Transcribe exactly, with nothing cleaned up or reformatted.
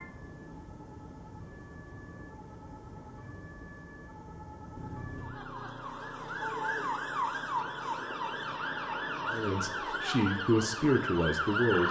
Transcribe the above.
She who has spiritualized the world